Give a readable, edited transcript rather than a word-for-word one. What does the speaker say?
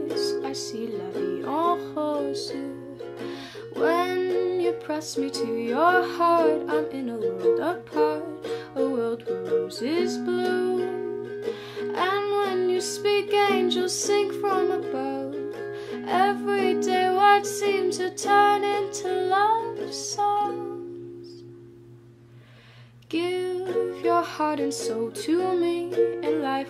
I see la vie en rose. When you press me to your heart, I'm in a world apart, a world where roses bloom. And when you speak, angels sing from above. Everyday words seem to turn into love songs. Give your heart and soul to me, and life